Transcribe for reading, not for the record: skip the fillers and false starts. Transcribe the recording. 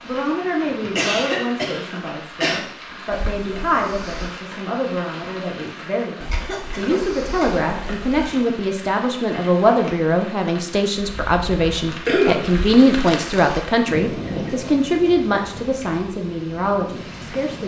Barometer may read low at one station by expert, but may be high with reference to some other barometer that reads very low. The use of the telegraph in connection with the establishment of a weather bureau having stations for observation at convenient points throughout the country has contributed much to the science of meteorology. Scarcely